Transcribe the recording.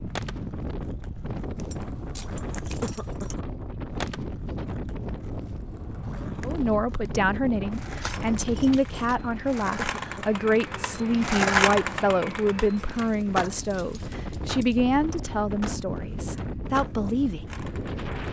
Oh, Nora put down her knitting, and taking the cat on her lap, a great sleepy white fellow who had been purring by the stove, she began to tell them stories without believing.